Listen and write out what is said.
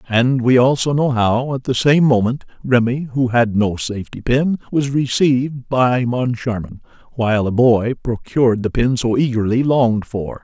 And we also know how, at the same moment, Remy, who had no safety pin, was received by Moncharmin, while a boy procured the pin so eagerly longed for.